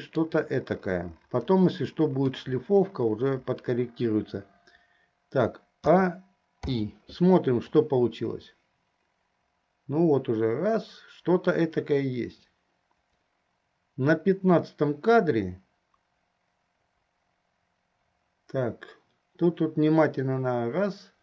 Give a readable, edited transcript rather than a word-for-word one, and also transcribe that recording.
что-то этакое. Потом, если что, будет шлифовка, уже подкорректируется. Так, АИ. Смотрим, что получилось. Ну вот уже раз, что-то этакое есть. На 15-м кадре. Так, тут внимательно на раз.